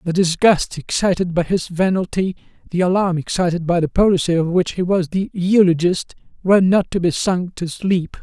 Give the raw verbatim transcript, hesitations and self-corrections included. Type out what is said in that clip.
the disgust excited by his vanity, the alarm excited by the policy of which he was the eulogist, were not to be sung to sleep.